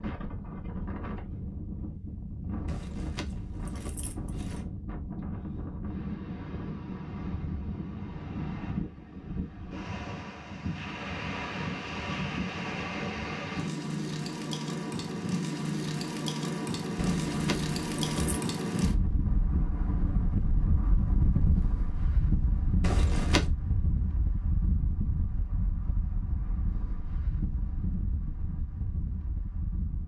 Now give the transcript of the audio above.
(no speech)